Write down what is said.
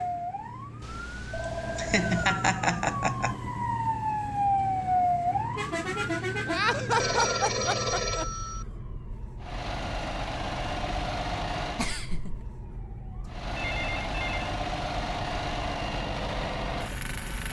(no speech)